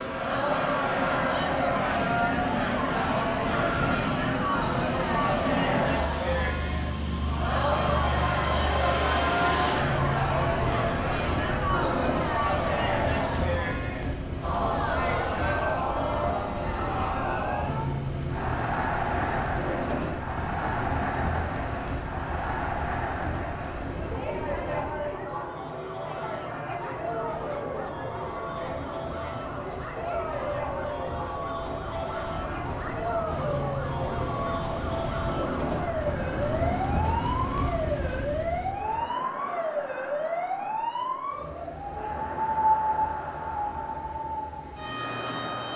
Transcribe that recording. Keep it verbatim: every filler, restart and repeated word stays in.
(no speech)